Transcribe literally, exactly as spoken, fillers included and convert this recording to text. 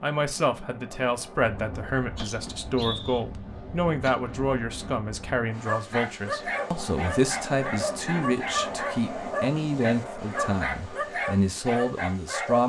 I myself had the tale spread that the hermit possessed a store of gold, knowing that would draw your scum as carrion draws vultures. Also, this type is too rich to keep any length of time, and is sold on the straw